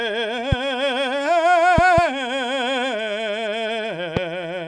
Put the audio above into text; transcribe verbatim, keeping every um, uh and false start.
(no speech)